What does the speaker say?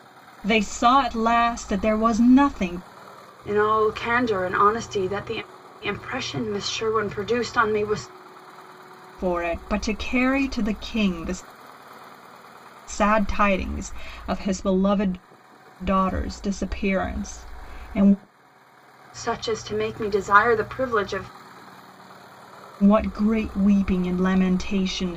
They saw at last that there was nothing. In all candor and honesty, that the impression Miss Sherwin produced on me was for it but to carry to the king the sad tidings of his beloved daughter's disappearance, and such as to make me desire the privilege of what great weeping and lamentation